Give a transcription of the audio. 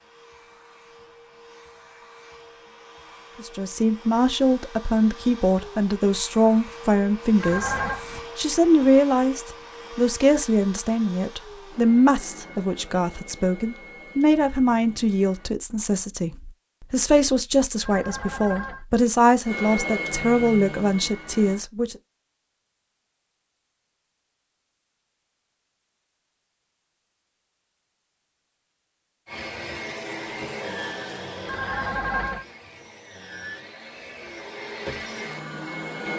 Astra seemed marshalled upon the keyboard under those strong, firm fingers. She suddenly realized, though scarcely understanding it, the "must" of which Garth had spoken, and made up her mind to yield to its necessity. His face was just as white as before, but his eyes had lost that terrible look of unshed tears which